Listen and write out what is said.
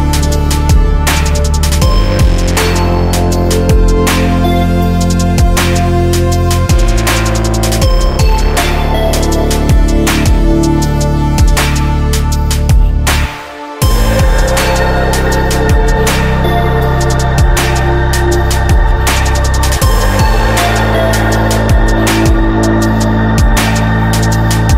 (no speech)